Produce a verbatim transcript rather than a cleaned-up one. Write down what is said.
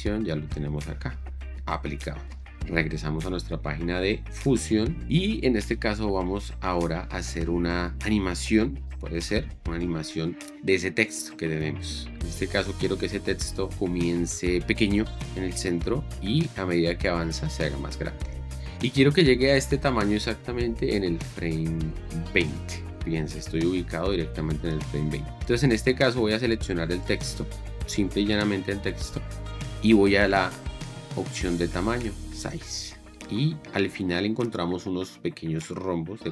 ya lo tenemos acá aplicado. Regresamos a nuestra página de Fusion y en este caso vamos ahora a hacer una animación, puede ser una animación de ese texto que tenemos. En este caso quiero que ese texto comience pequeño en el centro y a medida que avanza se haga más grande. Y quiero que llegue a este tamaño exactamente en el frame veinte. Fíjense, estoy ubicado directamente en el frame veinte. Entonces en este caso voy a seleccionar el texto, simple y llanamente el texto, y voy a la opción de tamaño, size, y al final encontramos unos pequeños rombos de